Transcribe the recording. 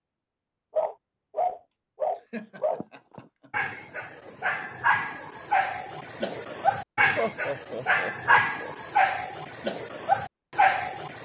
(no speech)